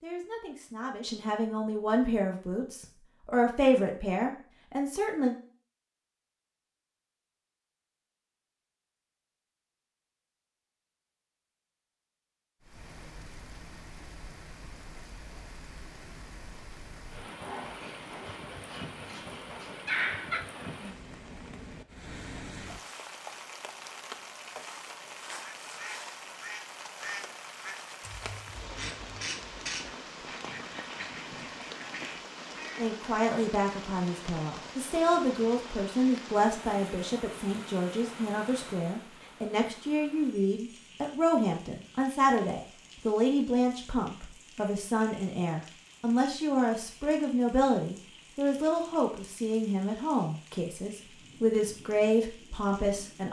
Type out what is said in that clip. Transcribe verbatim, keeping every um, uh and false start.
There is nothing snobbish in having only one pair of boots, or a favorite pair, and certainly lay quietly back upon his pillow. The sale of the girl's person is blessed by a bishop at Saint George's, Hanover Square, and next year you read at Roehampton on Saturday, the Lady Blanche Pump of a son and heir. Unless you are a sprig of nobility, there is little hope of seeing him at home, Cases, with his grave, pompous, and